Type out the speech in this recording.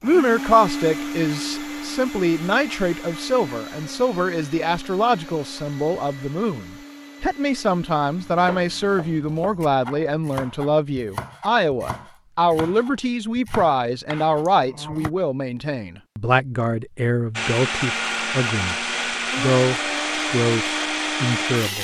Lunar caustic is simply nitrate of silver, and silver is the astrological symbol of the moon. Hit me sometimes that I may serve you the more gladly and learn to love you. Iowa. Our liberties we prize, and our rights we will maintain. Blackguard, heir of dull teeth, ugliness, dull, gross, incurable.